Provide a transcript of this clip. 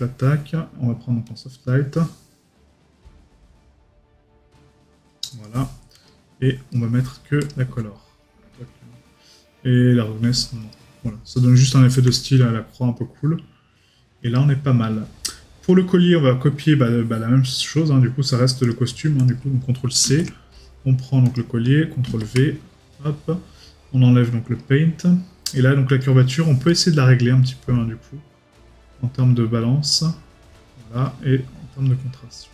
Attaque, on va prendre en soft light. Voilà. Et on va mettre que la color. Et la roughness, non. Voilà. Ça donne juste un effet de style à la croix un peu cool. Et là on est pas mal. Pour le collier, on va copier la même chose, hein. Du coup ça reste le costume, hein. Du coup on CTRL C. On prend donc le collier, CTRL V. Hop. On enlève donc le paint. Et là donc la curvature, on peut essayer de la régler un petit peu, hein, du coup. En termes de balance, voilà, et en termes de contraste.